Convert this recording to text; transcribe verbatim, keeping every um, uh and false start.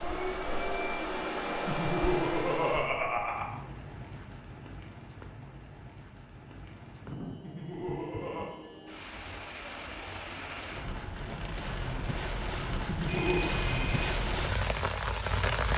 (no speech)